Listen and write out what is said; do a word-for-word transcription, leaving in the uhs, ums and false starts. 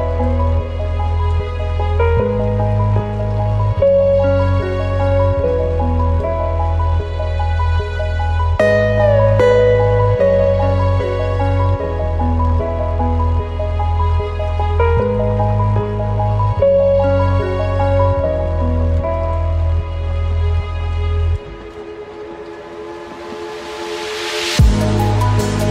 (no speech)